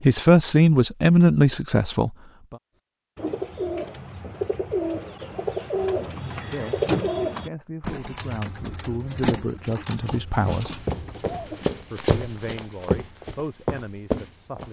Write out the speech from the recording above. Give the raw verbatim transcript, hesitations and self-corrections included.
His first scene was eminently successful, but scarcely afforded ground for the cool and deliberate judgment of his powers. For free and vainglory, those enemies that subtly